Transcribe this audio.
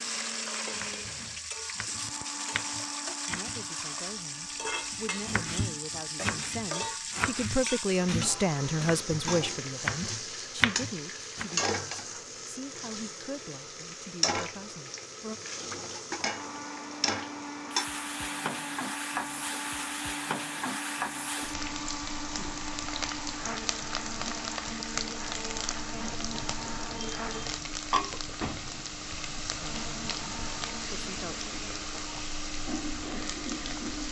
Would never marry without his consent. She could perfectly understand her husband's wish for the event. She didn't, to be honest, see how he could like her to be with her cousin.